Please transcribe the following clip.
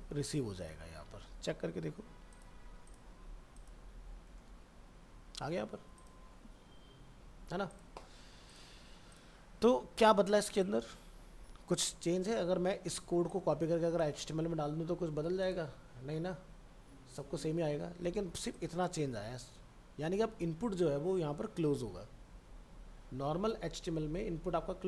Receive हो जाएगा। यहाँ पर चेक करके देखो, आ गया यहाँ पर, है ना। तो क्या बदला इसके अंदर, कुछ चेंज है। अगर मैं इस कोड को कॉपी करके अगर HTML में डाल दूँ तो कुछ बदल जाएगा? नहीं ना, सबको सेम ही आएगा। लेकिन सिर्फ इतना चेंज आया, यानी कि अब इनपुट जो है वो यहाँ पर क्लोज होगा। नॉर्मल HTML में इनपुट आपका